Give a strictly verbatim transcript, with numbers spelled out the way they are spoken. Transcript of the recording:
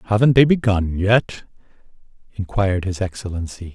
"Haven't they begun yet?" inquired His Excellency.